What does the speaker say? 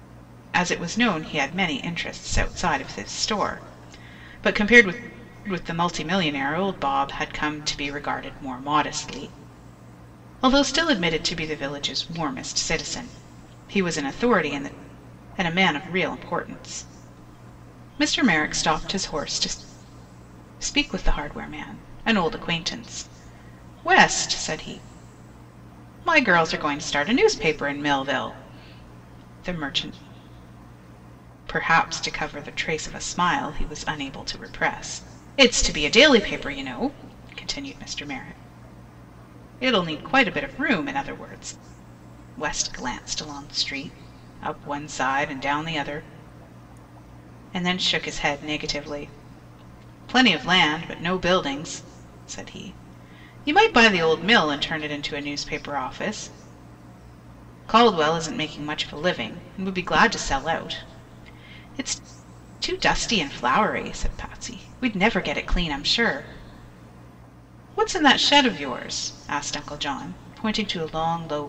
as it was known he had many interests outside of his store. But compared with the multimillionaire, old Bob had come to be regarded more modestly. Although still admitted to be the village's warmest citizen, he was an authority and a man of real importance. Mr. Merrick stopped his horse to speak with the hardware man, an old acquaintance. "West," said he, "my girls are going to start a newspaper in Millville." The merchant, perhaps to cover the trace of a smile he was unable to repress. "It's to be a daily paper, you know," continued Mr. Merrick. "It'll need quite a bit of room, in other words." West glanced along the street, up one side and down the other, and then shook his head negatively. "Plenty of land, but no buildings," said he. "You might buy the old mill and turn it into a newspaper office. Caldwell isn't making much of a living, and would be glad to sell out." "It's too dusty and flowery," said Patsy. "We'd never get it clean, I'm sure." "What's in that shed of yours?" asked Uncle John, pointing to a long, low